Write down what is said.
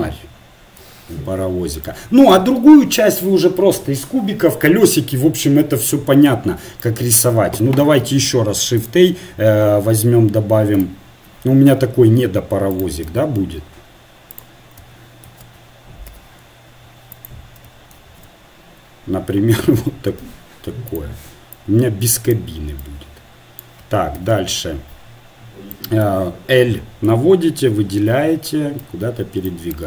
паровозика. Ну, а другую часть вы уже просто из кубиков, колесики, в общем, это все понятно, как рисовать. Ну, давайте еще раз Shift-A возьмем, добавим. У меня такой недопаровозик, да, будет. Например, вот такое. У меня без кабины будет. Так, дальше. L наводите, выделяете, куда-то передвигаете.